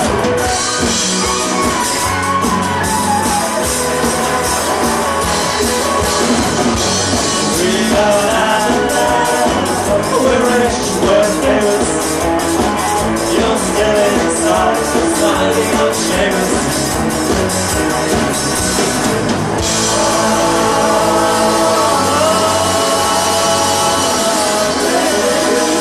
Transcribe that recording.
(no speech)